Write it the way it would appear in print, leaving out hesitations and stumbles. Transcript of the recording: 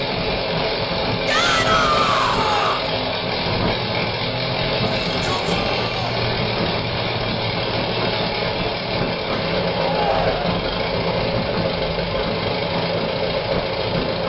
(no speech)